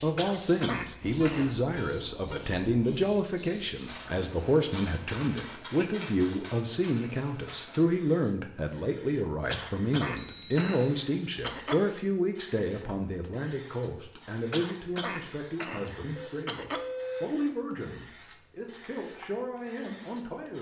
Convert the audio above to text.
Of all things, he was desirous of attending the jollification, as the horsemen had termed it, with a view of seeing the Countess, who he learned had lately arrived from England, in her own steamship, for a few weeks' stay upon the Atlantic coast, and a visit to her prospective husband, Grady. "Holy Virgin, it's kilt, sure I am, ontoirs!"